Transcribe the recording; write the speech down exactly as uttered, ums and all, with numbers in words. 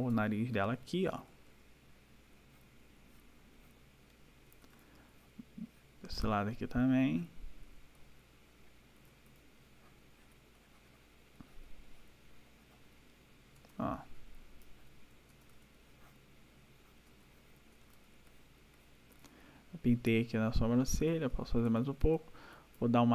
o nariz dela aqui, ó. Esse lado aqui também. Ó. Eu pintei aqui na sobrancelha, posso fazer mais um pouco. Vou dar uma